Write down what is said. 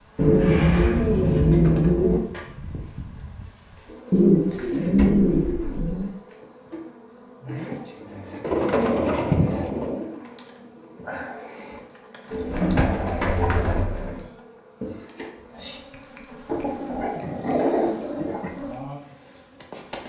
(no speech)